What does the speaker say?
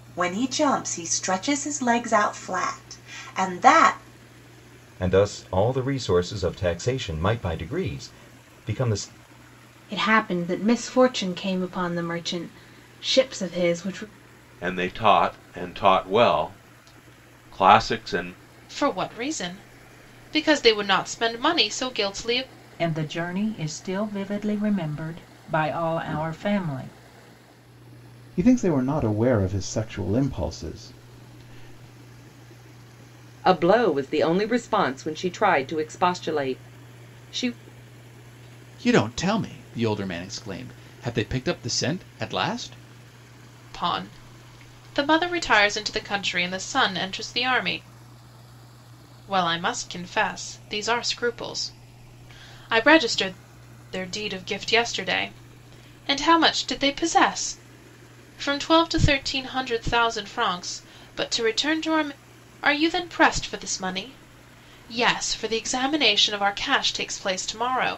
When he jumps, he stretches his legs out flat, and thus all the resources of taxation might by degrees become the... It happened that misfortune came upon the merchant. Ships of his which were... And they taught, and taught well, classics and... For what reason? Because they would not spend money so guiltily. And the journey is still vividly remembered by all our family. He thinks they were not aware of his sexual impulses. A blow was the only response when she tried to expostulate. You don't tell me, the older man exclaimed. Have they picked up the scent at last? Pawn. The mother retires into the country and the son enters the army. Well, I must confess, these are scruples. I registered their deed of gift yesterday. And how much did they possess? From 12 to 1300,000 francs. But to return to our... Are you then pressed for this money? Yes, for the examination of our cash takes place tomorrow.